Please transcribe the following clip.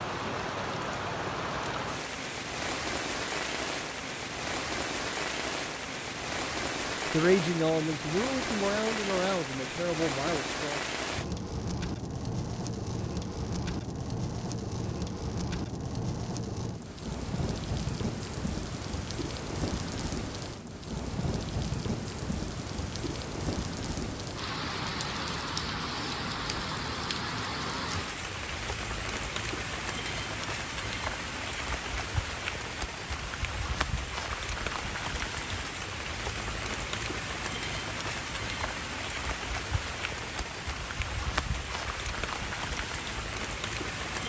The raging elements whirled him round and around in a terrible maelstrom.